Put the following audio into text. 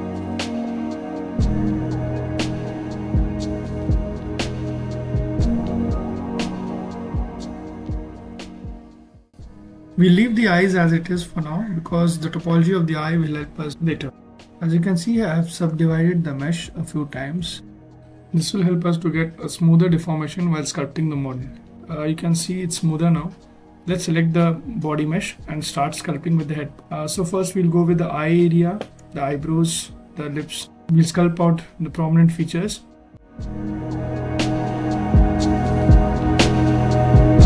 We'll leave the eyes as it is for now because the topology of the eye will help us later. As you can see, I have subdivided the mesh a few times. This will help us to get a smoother deformation while sculpting the model. You can see it's smoother now. Let's select the body mesh and start sculpting with the head. So first we'll go with the eye area, the eyebrows, the lips. We'll sculpt out the prominent features.